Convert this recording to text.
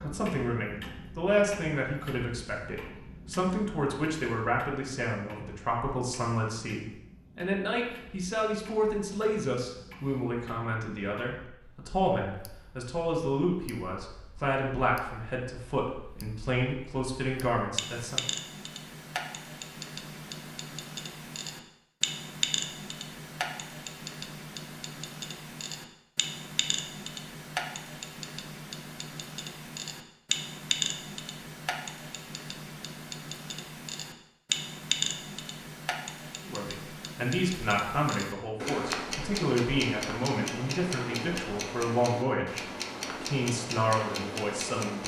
But something remained, the last thing that he could have expected, something towards which they were rapidly sailing over the tropical sunlit sea. "And at night he sallies forth and slays us," gloomily commented the other. A tall man, as tall as the loop he was, clad in black from head to foot, in plain, close-fitting garments that summer. And these could not accommodate the whole force, particularly being at the moment indifferently victual for a long voyage. Kane snarled and the voice suddenly